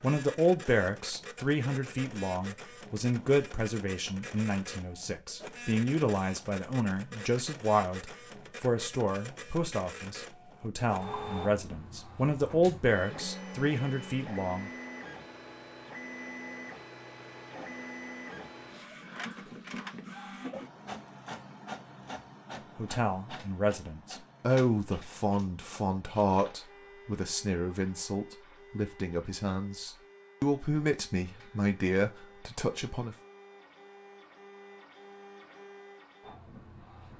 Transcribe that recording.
One of the old barracks, 300 feet long, was in good preservation in 1906, being utilized by the owner, Joseph Wilde, for a store, post office, hotel, and residence. One of the old barracks, 300 feet long, hotel, and residence. Oh, the fond, fond heart, with a sneer of insult, lifting up his hands. You will permit me, my dear, to touch upon a